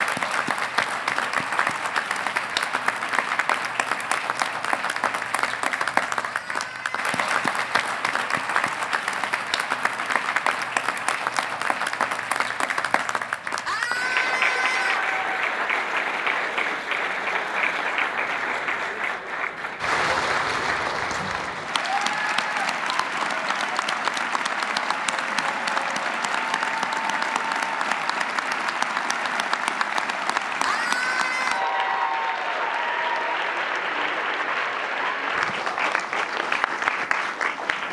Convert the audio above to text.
(no speech)